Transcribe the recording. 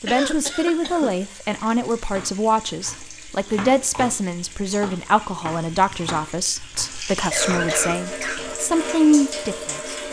The bench was fitted with a lathe, and on it were parts of watches, like the dead specimens preserved in alcohol in a doctor's office, the customer would say. Something different.